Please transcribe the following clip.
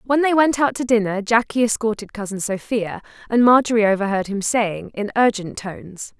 When they went out to dinner, Jackie escorted cousin Sophia, and Marjorie overheard him saying, in urgent tones,